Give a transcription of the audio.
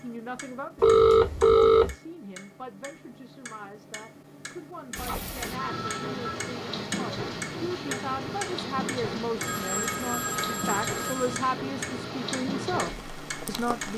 He knew nothing about the nor had seen him, but ventured to surmise that, could one but get at him in he would be found not as happy as most men, if not, in fact, so as happy as the speaker himself. Is not